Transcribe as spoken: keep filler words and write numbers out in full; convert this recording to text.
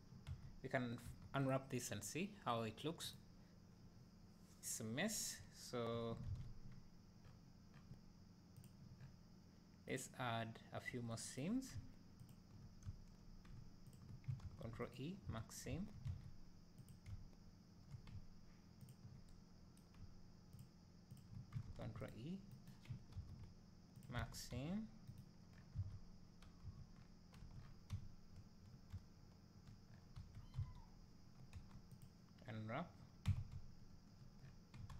We can unwrap this and see how it looks. It's a mess, so let's add a few more seams. Control E, max seam. Control E, max seam. Unwrap.